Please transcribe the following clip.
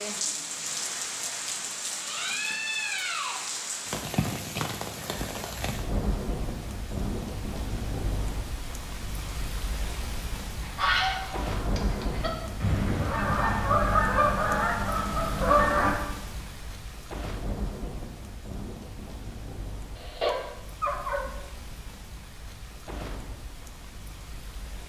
(no speech)